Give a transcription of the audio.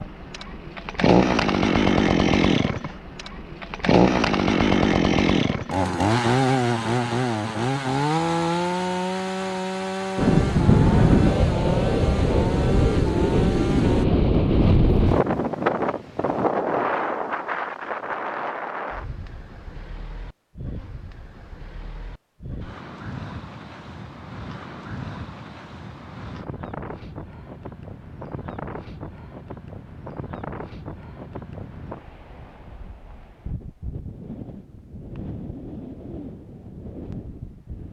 (no speech)